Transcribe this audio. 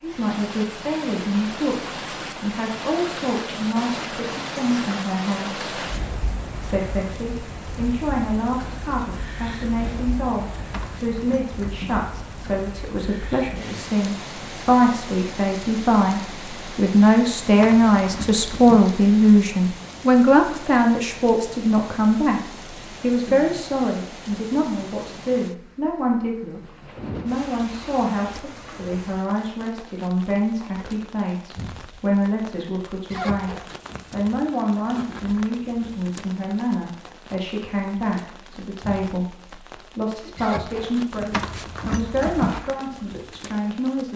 What a good fairy in the book. You have all sorts of nice pretty things in her house, said Bessie, enjoying a last hug of the fascinating doll, whose lids would shut so that it was a pleasure to sing "Bye, sweet baby, bye," with no staring eyes to spoil the illusion. When Gluck found that Schwartz did not come back, he was very sorry and did not know what to do. No one did look. No one saw how pitifully her eyes rested on Ben's happy face when the letters were put away, and no one minded the new gentleness in her manner as she came back to the table, lost his baskets and bread, and was very much frightened at the strange noises